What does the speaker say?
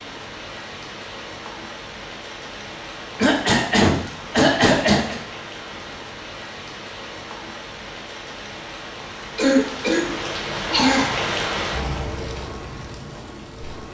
(no speech)